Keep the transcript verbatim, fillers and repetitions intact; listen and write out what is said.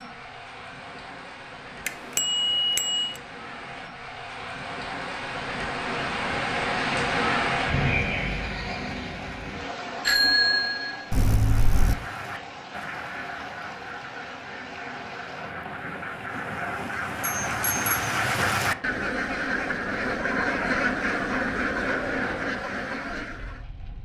(no speech)